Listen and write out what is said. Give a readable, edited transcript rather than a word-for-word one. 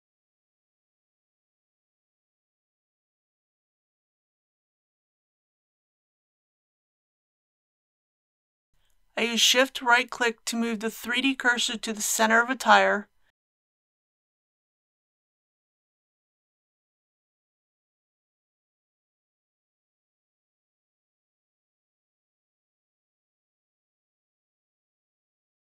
I use Shift right-click to move the 3D cursor to the center of a tire,